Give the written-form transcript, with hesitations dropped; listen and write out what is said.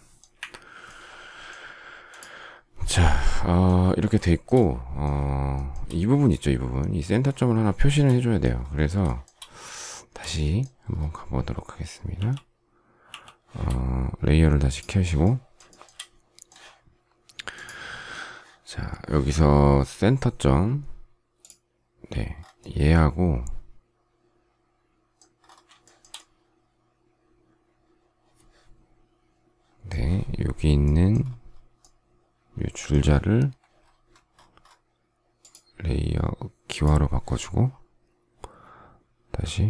자, 이렇게 돼 있고, 이 부분 있죠, 이 부분. 이 센터점을 하나 표시를 해줘야 돼요. 그래서, 다시 한번 가보도록 하겠습니다. 레이어를 다시 켜시고, 자, 여기서 센터점, 네, 얘하고, 네, 여기 있는 이 줄자를 레이어 기화로 바꿔주고 다시